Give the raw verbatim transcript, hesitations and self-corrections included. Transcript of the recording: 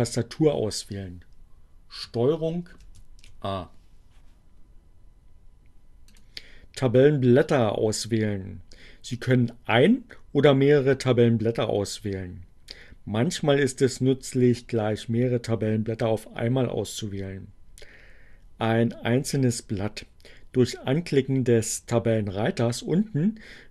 Tastatur auswählen. Steuerung A. Tabellenblätter auswählen. Sie können ein oder mehrere Tabellenblätter auswählen. Manchmal ist es nützlich, gleich mehrere Tabellenblätter auf einmal auszuwählen. Ein einzelnes Blatt. Durch Anklicken des Tabellenreiters unten